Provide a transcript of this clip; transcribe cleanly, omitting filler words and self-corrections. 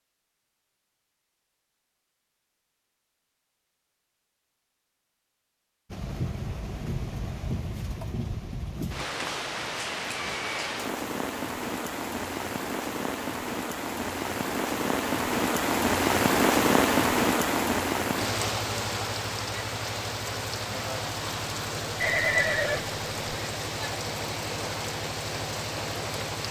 (no speech)